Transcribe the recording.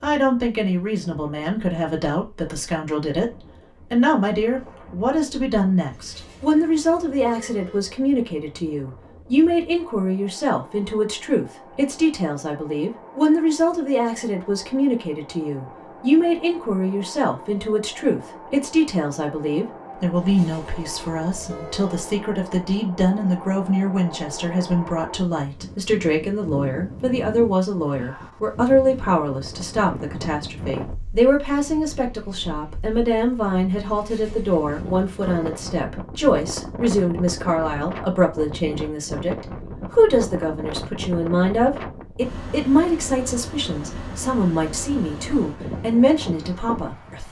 I don't think any reasonable man could have a doubt that the scoundrel did it. And now, my dear, what is to be done next? When the result of the accident was communicated to you, you made inquiry yourself into its truth, its details, I believe. When the result of the accident was communicated to you, you made inquiry yourself into its truth, its details, I believe. There will be no peace for us until the secret of the deed done in the grove near Winchester has been brought to light. Mr. Drake and the lawyer, for the other was a lawyer, were utterly powerless to stop the catastrophe. They were passing a spectacle shop, and Madame Vine had halted at the door, 1 foot on its step. "Joyce," resumed Miss Carlyle, abruptly changing the subject, "who does the governess put you in mind of? It might excite suspicions. Someone might see me, too, and mention it to Papa."